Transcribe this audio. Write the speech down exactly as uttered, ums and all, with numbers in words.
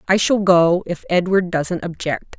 I shall go if Edward doesn't object.